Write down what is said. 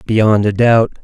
Beyond a doubt,